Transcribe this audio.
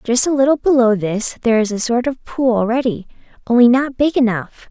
Just a little below this, there is a sort of pool already, only not big enough.